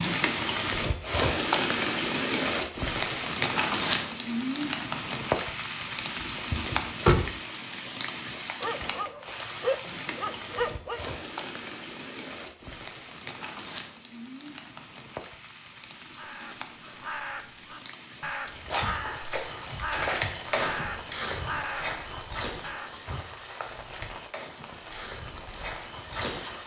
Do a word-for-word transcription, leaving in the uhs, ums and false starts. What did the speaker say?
(no speech)